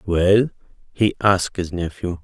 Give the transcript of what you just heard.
"Well?" he asked his nephew.